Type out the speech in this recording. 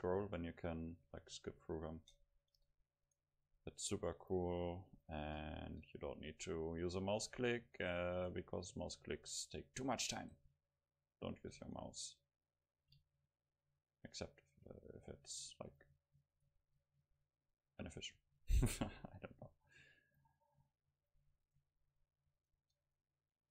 scroll when you can like skip through them. It's super cool, and you don't need to use a mouse click because mouse clicks take too much time. Don't use your mouse, except if it's like beneficial. I don't know.